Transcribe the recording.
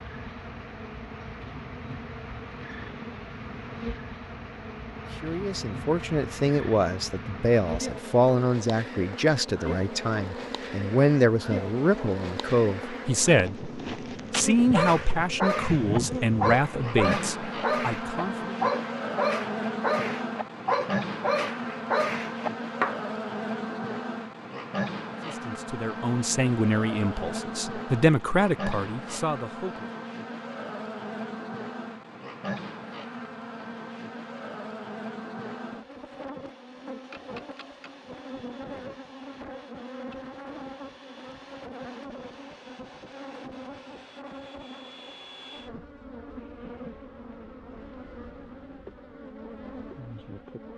Curious and fortunate thing it was that the bales had fallen on Zachary just at the right time, and when there was not a ripple in the cove. He said, "Seeing how passion cools and wrath abates, I confidently..." resistance to their own sanguinary impulses. The Democratic Party saw the hope of